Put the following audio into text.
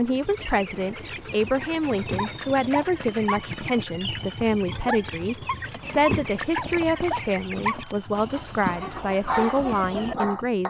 When he was president, Abraham Lincoln, who had never given much attention to the family pedigree, said that the history of his family was well described by a single line engraved